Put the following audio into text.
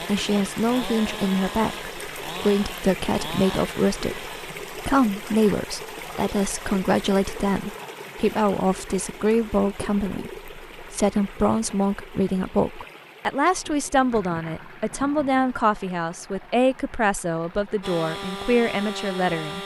and she has no hinge in her back," grinned the cat made of worsted. "Come, neighbors, let us congratulate them. Keep out of disagreeable company," said a bronze monk reading a book. At last we stumbled on it, a tumble-down coffee house with A. Caprasso above the door in queer amateur lettering.